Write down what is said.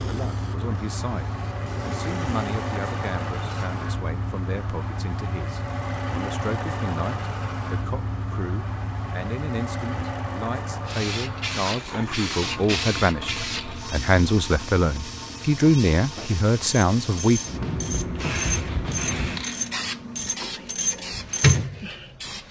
Luck was on his side, and soon the money of the other gamblers found its way from their pockets into his. On the stroke of midnight, the cock crew, and in an instant, lights, table, cards, and people all had vanished, and Hans was left alone. He drew near, he heard sounds of weeping.